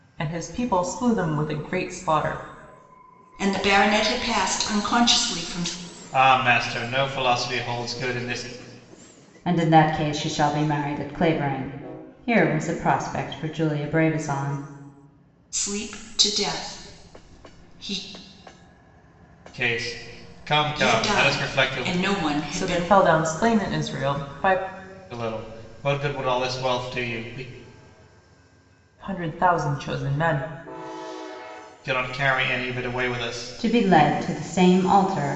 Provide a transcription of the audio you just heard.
and his people slew them with a great slaughter. And the baronet had passed unconsciously from... Ah, master, no philosophy holds good in this... And in that case she shall be married at Clavering. Here was a prospect for Julia Brabazon. Sleep to death. Case. Come, let us reflect a little. And no one had so been... they fell down slain in Israel. A little. What good would all this wealth do you? 100,000 chosen men. Cannot carry any of it away with us. To be led to the same altar